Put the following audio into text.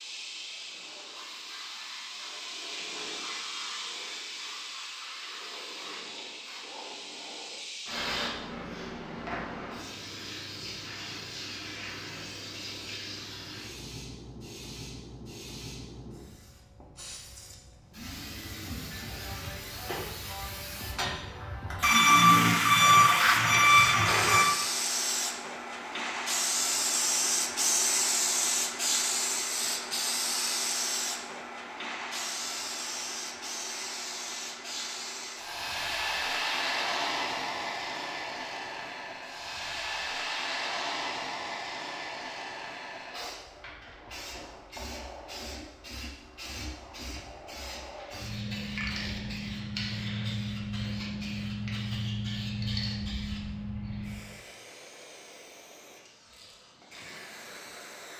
(no speech)